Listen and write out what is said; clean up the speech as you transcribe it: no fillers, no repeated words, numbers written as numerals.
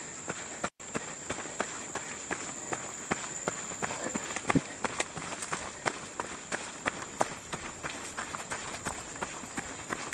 (no speech)